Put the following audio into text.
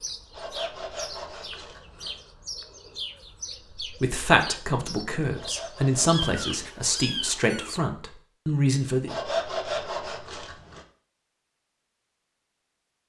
with fat, comfortable curves, and in some places a steep, straight front. Reason for the